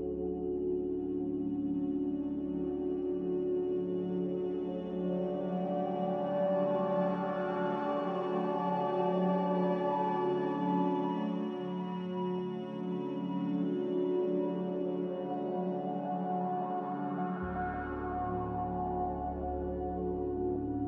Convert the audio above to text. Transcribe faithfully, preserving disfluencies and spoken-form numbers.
(no speech)